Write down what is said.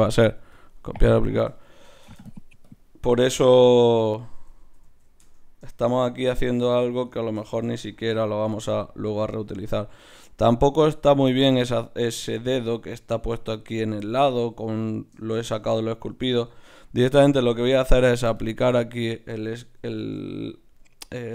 va a ser copiar, aplicar. Por eso estamos aquí haciendo algo que a lo mejor ni siquiera lo vamos a luego a reutilizar. Tampoco está muy bien ese dedo que está puesto aquí en el lado, lo he sacado y lo he esculpido. Directamente lo que voy a hacer es aplicar aquí